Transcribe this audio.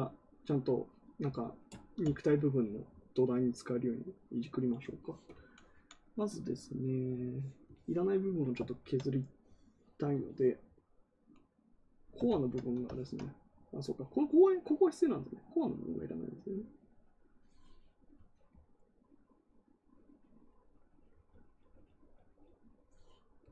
ちゃんとなんか肉体部分の土台に使えるようにいじくりましょうか。まずですね、いらない部分をちょっと削りたいので、コアの部分がですね、そうか、ここは必要なんですね。コアの部分がいらないんですよね。